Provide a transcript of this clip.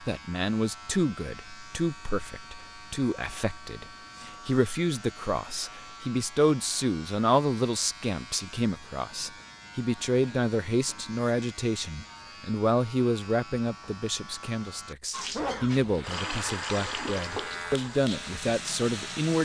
That man was too good, too perfect, too affected. He refused the cross. He bestowed sous on all the little scamps he came across. He betrayed neither haste nor agitation, and while he was wrapping up the bishop's candlesticks, he nibbled at a piece of black bread. I've done it with that sort of inward